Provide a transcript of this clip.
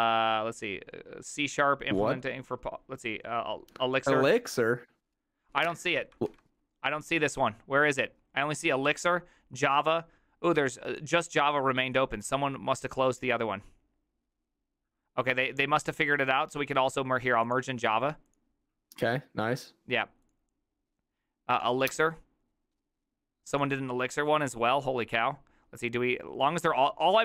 Let's see. C# implementing for. Let's see. Elixir. Elixir. I don't see it. I don't see this one. Where is it? I only see Elixir, Java. Oh, there's just Java remained open. Someone must have closed the other one. Okay, they must have figured it out. So we can also merge here. I'll merge in Java. Okay, nice. Yeah. Elixir. Someone did an Elixir one as well. Holy cow. Let's see. Do we? As long as they're all